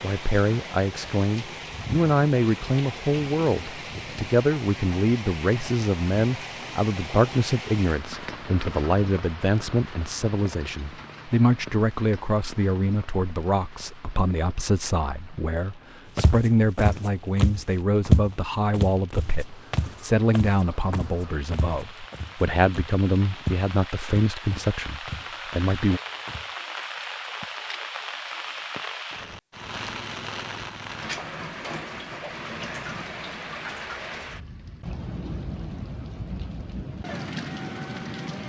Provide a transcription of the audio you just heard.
"Why, Perry," I exclaimed, "you and I may reclaim a whole world. Together we can lead the races of men out of the darkness of ignorance into the light of advancement and civilization." They marched directly across the arena toward the rocks upon the opposite side, where, spreading their bat-like wings, they rose above the high wall of the pit, settling down upon the boulders above. What had become of them we had not the faintest conception. They might be...